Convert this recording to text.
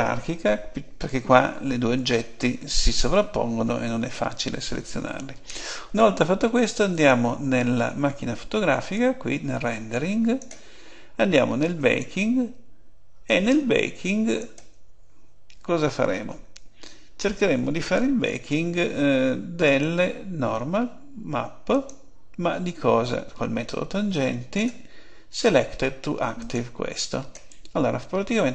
gerarchica, perché qua le due oggetti si sovrappongono e non è facile selezionarli. Una volta fatto questo andiamo nella macchina fotografica, qui nel rendering, andiamo nel baking e nel baking cosa faremo? Cercheremo di fare il baking delle normal map, ma di cosa? Col metodo tangenti selected to active questo. Allora praticamente